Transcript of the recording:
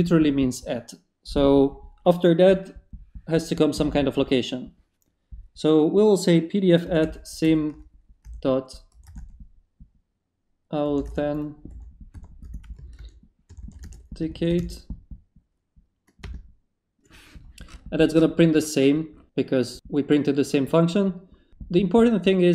literally means at. So after that has to come some kind of location. So we will say pdf at sim dot authenticate, and that's going to print the same because we printed the same function. The important thing is